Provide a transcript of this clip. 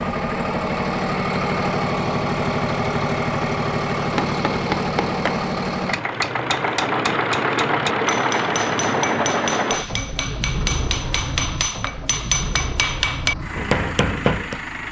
(no speech)